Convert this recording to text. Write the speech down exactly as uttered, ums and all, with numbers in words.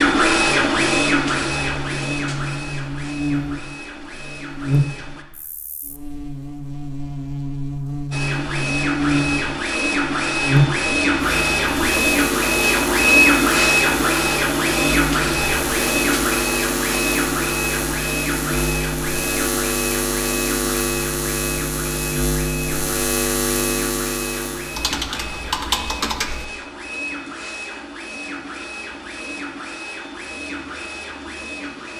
(no speech)